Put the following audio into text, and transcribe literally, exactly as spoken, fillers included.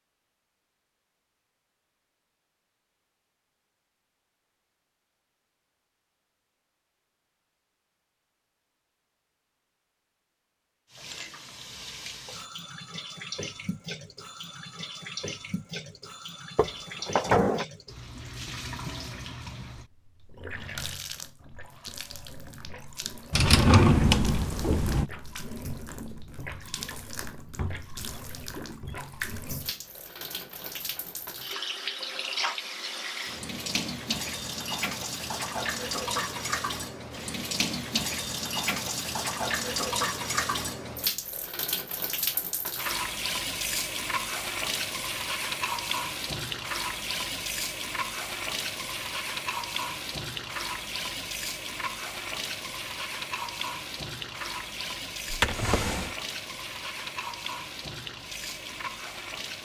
(no speech)